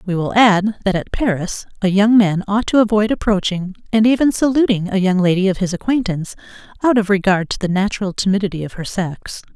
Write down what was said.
We will add that at Paris, a young man ought to avoid approaching and even saluting a young lady of his acquaintance out of regard to the natural timidity of her sex.